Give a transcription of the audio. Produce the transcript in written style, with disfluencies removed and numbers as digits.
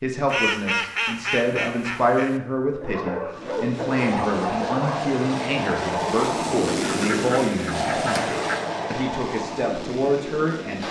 His helplessness, instead of inspiring her with pity, inflamed her with an unfeeling anger that burst forth in a volume. He took a step towards her and